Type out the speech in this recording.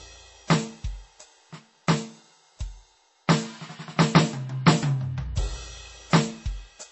(no speech)